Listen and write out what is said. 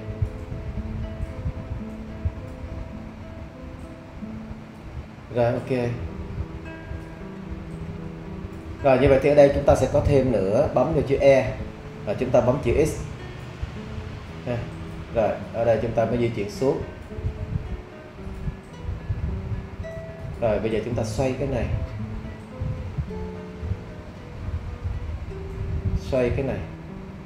Rồi ok. Rồi như vậy thì ở đây chúng ta sẽ có thêm nữa, bấm vào chữ E và chúng ta bấm chữ X. Rồi ở đây chúng ta mới di chuyển xuống. Rồi bây giờ chúng ta xoay cái này, xoay cái này.